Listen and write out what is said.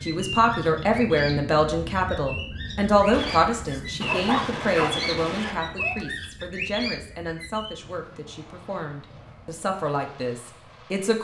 She was popular everywhere in the Belgian capital, and although Protestant, she gained the praise of the Roman Catholic priests for the generous and unselfish work that she performed. To suffer like this, it's a